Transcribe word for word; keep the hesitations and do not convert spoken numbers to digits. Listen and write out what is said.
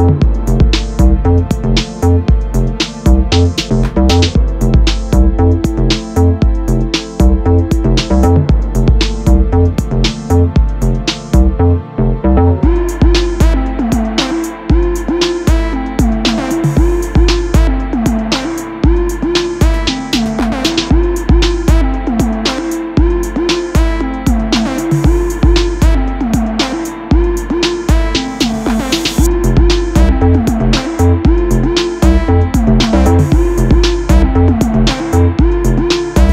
(no speech)